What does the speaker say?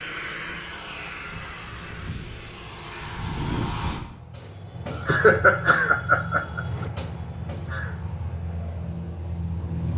(no speech)